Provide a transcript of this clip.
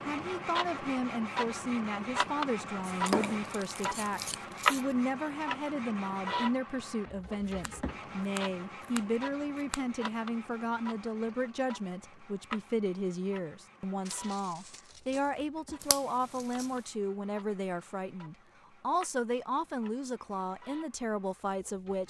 Had he thought of him and foreseen that his father's dwelling would be first attacked, he would never have headed the mob in their pursuit of vengeance. Nay, he bitterly repented having forgotten the deliberate judgment which befitted his years. Once small, they are able to throw off a limb or two whenever they are frightened. Also, they often lose a claw in the terrible fights of which